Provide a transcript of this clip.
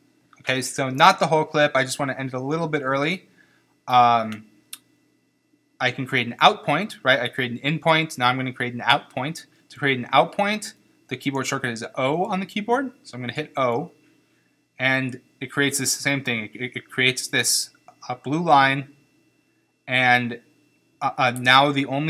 Okay, so not the whole clip. I just want to end it a little bit early. I can create an out point, right? I create an in point. Now I'm going to create an out point. To create an out point, the keyboard shortcut is O on the keyboard. So I'm going to hit O. And it creates this same thing. It creates this blue line. And now the only